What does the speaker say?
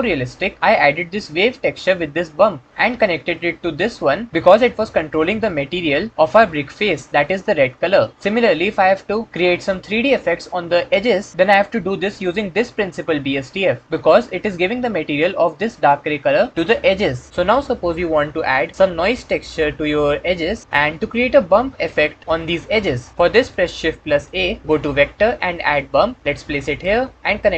realistic, I added this wave texture with this bump and connected it to this one because it was controlling the material of our brick face, that is the red color. Similarly, if I have to create some 3D effects on the edges, then I have to do this using this principle BSDF because it is giving the material of this dark gray color to the edges. So now suppose you want to add some noise texture to your edges and to create a bump effect on these edges. For this, press Shift+A, go to vector and add bump. Let's place it here and connect